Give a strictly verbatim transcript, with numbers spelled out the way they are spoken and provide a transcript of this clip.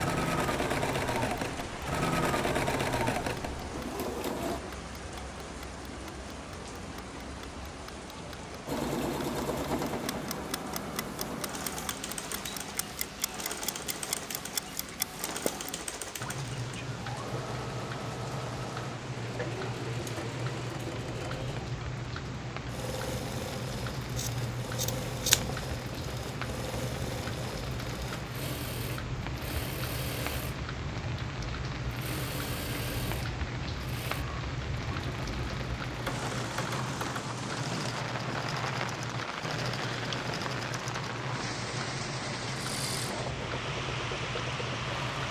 (no speech)